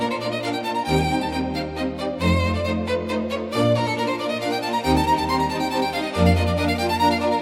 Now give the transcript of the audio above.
(no speech)